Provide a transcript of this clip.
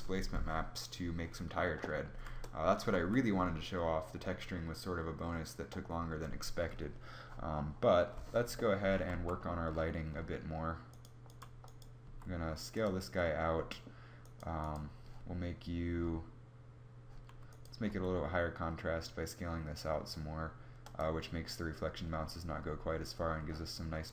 displacement maps to make some tire tread. That's what I really wanted to show off. The texturing was sort of a bonus that took longer than expected. But let's go ahead and work on our lighting a bit more. I'm going to scale this guy out. We'll make you, let's make it a little higher contrast by scaling this out some more, which makes the reflection bounces not go quite as far and gives us some nice